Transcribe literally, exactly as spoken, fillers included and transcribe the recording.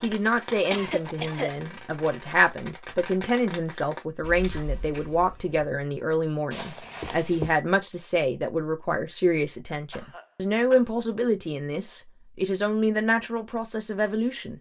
He did not say anything to him then of what had happened, but contented himself with arranging that they would walk together in the early morning, as he had much to say that would require serious attention. There is no impossibility in this. It is only the natural process of evolution.